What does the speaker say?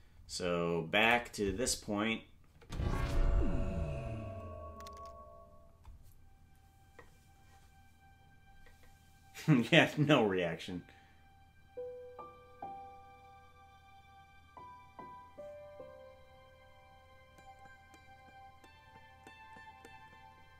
So back to this point. Yeah, no reaction.